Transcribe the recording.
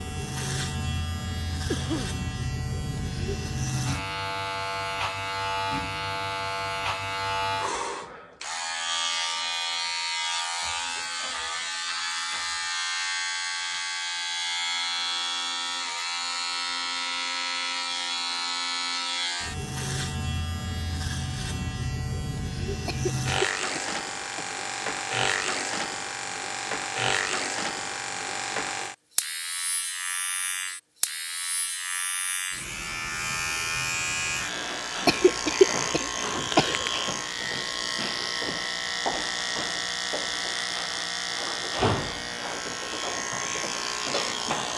(no speech)